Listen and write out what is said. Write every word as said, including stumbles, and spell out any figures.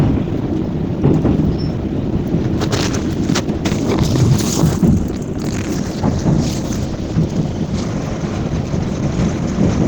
(no speech)